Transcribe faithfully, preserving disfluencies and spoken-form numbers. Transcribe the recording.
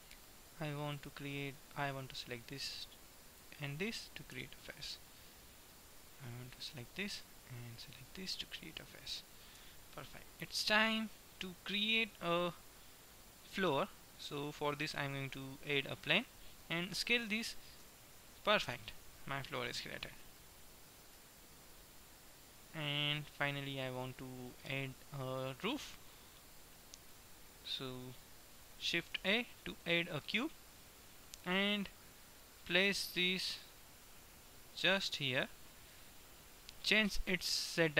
I want to create I want to select this and this to create a face. I want to select this and select this to create a face. Perfect. It's time to create a floor. So for this I'm going to add a plane and scale this. Perfect. My floor is created. And finally I want to add a roof. So shift A to add a cube and place this just here. Change its Z